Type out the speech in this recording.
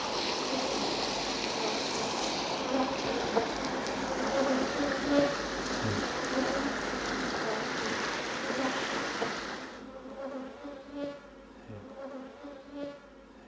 (no speech)